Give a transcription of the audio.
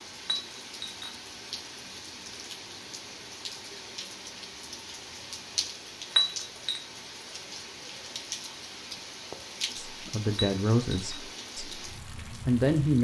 Of the dead roses. And then he